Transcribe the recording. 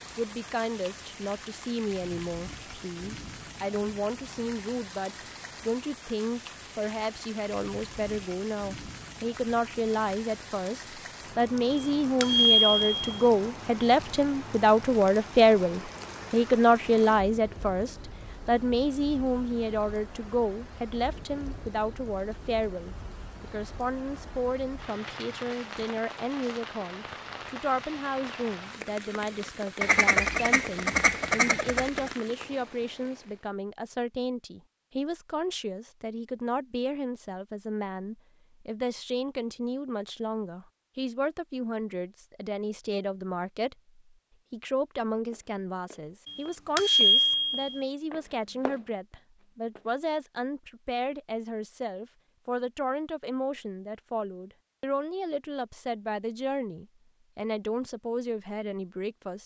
Would be kindest not to see me anymore, please. I don't want to seem rude, but don't you think perhaps you had almost better go now? He could not realize at first that Maisie, whom he had ordered to go, had left him without a word of farewell. He could not realize at first that Maisie, whom he had ordered to go, had left him without a word of farewell. The correspondents poured in from theatre, dinner, and music hall to Torpenhow's room that they might discuss their plan of campaign in the event of military operations becoming a certainty. He was conscious that he could not bear himself as a man if the strain continued much longer. "He's worth a few hundreds at any state of the market." He groped among his canvases. He was conscious that Maisie was catching her breath, but was as unprepared as herself for the torrent of emotion that followed. "You're only a little upset by the journey, and I don't suppose you've had any breakfast.